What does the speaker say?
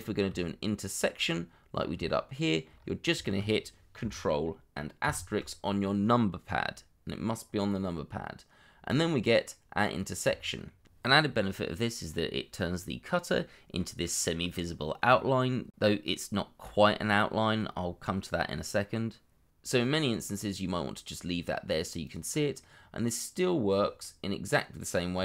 if we're going to do an intersection like we did up here, you're just going to hit Control and asterisk on your number pad, and it must be on the number pad. And then we get our intersection. An added benefit of this is that it turns the cutter into this semi-visible outline, though it's not quite an outline. I'll come to that in a second. So in many instances you might want to just leave that there so you can see it, and this still works in exactly the same way